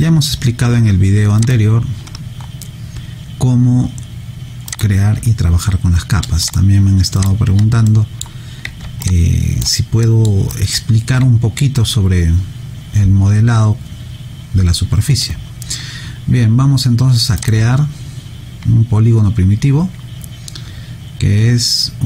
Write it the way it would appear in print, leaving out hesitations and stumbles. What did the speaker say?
Ya hemos explicado en el video anterior cómo crear y trabajar con las capas. También me han estado preguntando si puedo explicar un poquito sobre el modelado de la superficie. Bien, vamos entonces a crear un polígono primitivo, que es